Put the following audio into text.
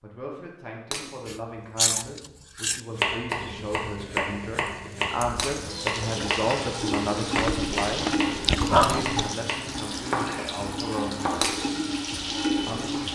But Wilfrid thanked him for the loving kindness which he was pleased to show to a stranger, and answered that he had resolved upon another course of life, and that he had left the country without her own.